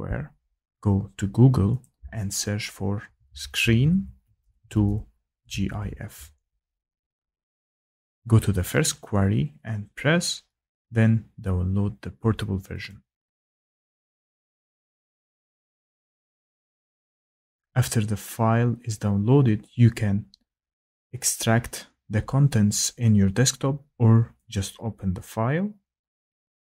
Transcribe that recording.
software, go to Google and search for Screen2GIF. Go to the first query and press, then download the portable version. After the file is downloaded, you can extract the contents in your desktop or just open the file